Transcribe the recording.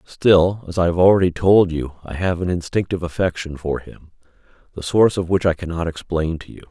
Still, as I have already told you, I have an instinctive affection for him, the source of which I cannot explain to you.